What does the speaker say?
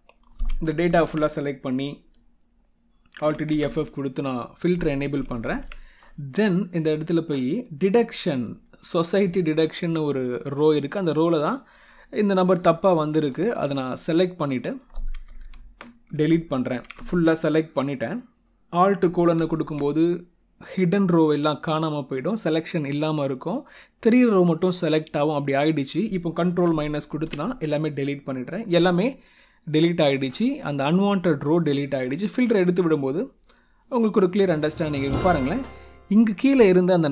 இந்த டேட்டா ஃபுல்லாக செலக்ட் பண்ணி ஆல்ரெடி எஃப்எஃப் கொடுத்து நான் ஃபில்டர் எனேபிள் பண்ணுறேன். தென் இந்த இடத்துல போய் டிடக்ஷன், சொசைட்டி டிடக்ஷன் ஒரு ரோ இருக்குது. அந்த ரோவில் தான் இந்த நம்பர் தப்பாக வந்திருக்கு. அதை நான் செலக்ட் பண்ணிவிட்டு டெலீட் பண்ணுறேன். ஃபுல்லாக செலக்ட் பண்ணிட்டேன். ஆல்ட் கோலன்னு கொடுக்கும்போது ஹிடன் ரோ எல்லாம் காணாமல் போய்டும், செலெக்ஷன் இல்லாமல் இருக்கும். 3 ரோ மட்டும் செலக்ட் ஆகும். அப்படி ஆகிடுச்சு. இப்போ கண்ட்ரோல் மைனஸ் கொடுத்து நான் எல்லாமே டெலீட் பண்ணிடுறேன். எல்லாமே டெலீட் ஆகிடுச்சு. அந்த அன்வான்ட் ரோ டெலீட் ஆகிடுச்சு. ஃபில்டர் எடுத்து விடும்போது உங்களுக்கு ஒரு கிளியர் அண்டர்ஸ்டாண்டிங் பாருங்களேன். இங்கே கீழே இருந்த அந்த